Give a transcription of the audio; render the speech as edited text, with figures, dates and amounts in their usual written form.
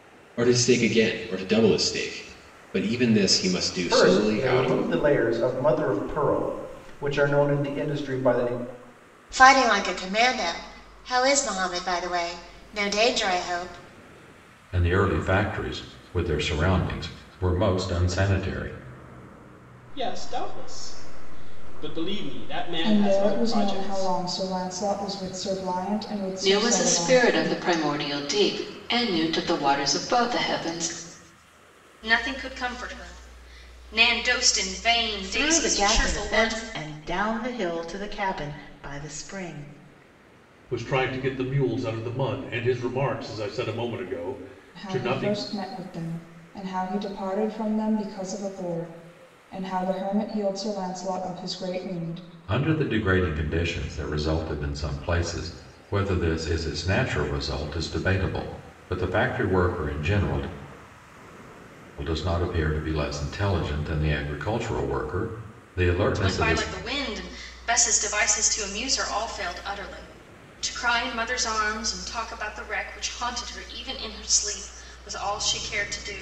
or to stake again, or to double his stake. But even this he must do solely out of... Remove the layers of mother of pearl, which are known in the industry by the name... Fighting like a commando. How is Muhammad, by the way? No danger, I hope. And the early factories, with their surroundings, were most unsanitary. Yes, doubtless. But believe me, that man has other projects. And there it was known how long Sir Lancelot was with Sir Bliant and with Sir Knew was the spirit of the primordial deep, and knew took the waters above the heavens. Nothing could comfort her. Nan dosed in vain Daisy's cheerful words, and down the hill to the cabin by the spring. Was trying to get the mules out of the mud, and his remarks, as I said a moment ago, how he first met with them, and how he departed from them because of a gore, and how the hermit healed Sir Lancelot of his great wound. Under the degrading conditions that resulted in some places, whether this is its natural result is debatable, but the factory worker in general does not appear to be less intelligent than the agricultural worker. The alertness of his... like the wind, and Bess's devices to amuse her all failed utterly. To cry in mother's arms and talk about the wreck which haunted her even in her sleep was all she cared to do.